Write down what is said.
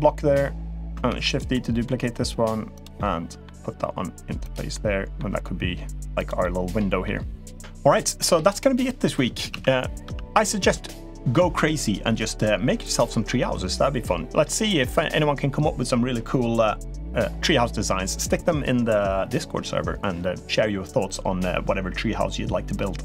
block there, and Shift D to duplicate this one and put that one into place there, and that could be like our little window here. All right, so that's going to be it this week. I suggest go crazy and just make yourself some treehouses. That'd be fun. Let's see if anyone can come up with some really cool treehouse designs. Stick them in the Discord server and share your thoughts on whatever treehouse you'd like to build.